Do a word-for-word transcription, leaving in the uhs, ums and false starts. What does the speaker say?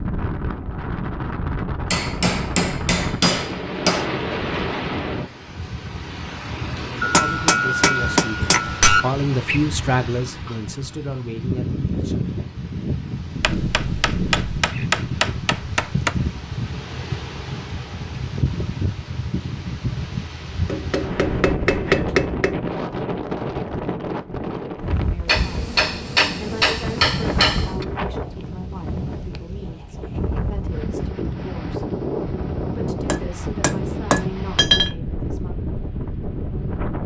Probably missing was feeding, calling the few stragglers who insisted on waiting at the beach. Very fast. And by the time the first examination took my wife, people means, that is, till divorce. But to do this so that my son may not remain with his mother.